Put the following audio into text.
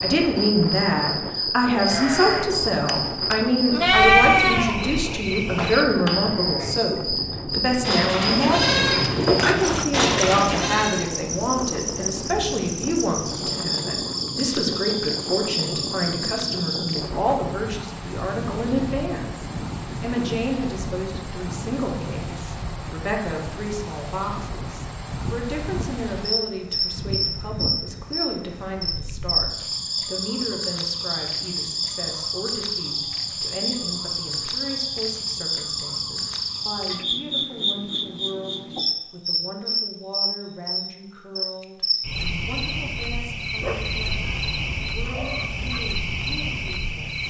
I didn't mean that. I have some soap to sell. I mean, I would like to introduce to you a very remarkable soap, the best now on the market. I can see that they ought to have it if they want it, and especially if you want them to have it. This was great good fortune to find a customer who made all the purchase of the article in advance. Emma Jane had disposed of 3 single cakes, Rebecca of 3 small boxes, for a difference in their ability to persuade the public was clearly defined at the start, though neither of them ascribed either success or defeat to anything but the imperious force of circumstances. "My beautiful, wonderful world, with the wonderful water round you curled, and the wonderful vast colored ground, world really beautiful,